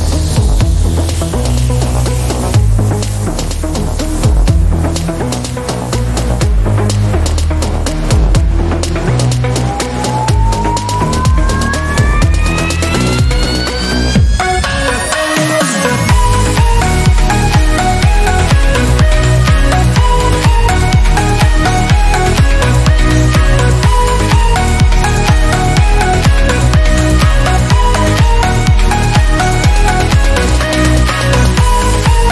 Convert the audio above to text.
(no speech)